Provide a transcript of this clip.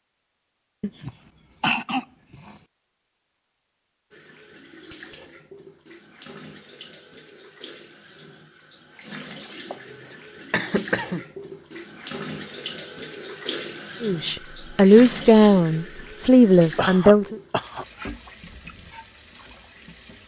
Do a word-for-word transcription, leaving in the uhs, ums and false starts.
Swoosh. A loose gown, sleeveless and belted.